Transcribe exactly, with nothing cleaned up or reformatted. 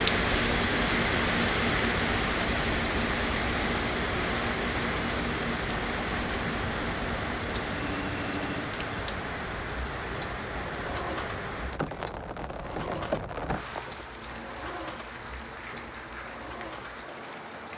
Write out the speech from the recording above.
(no speech)